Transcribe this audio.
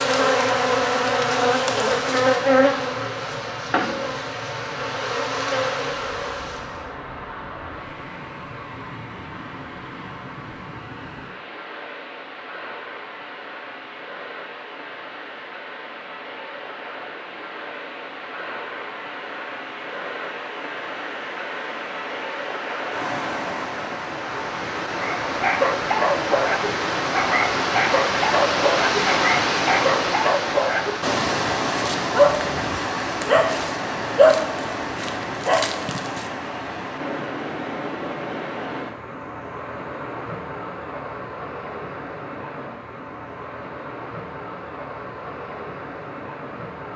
(no speech)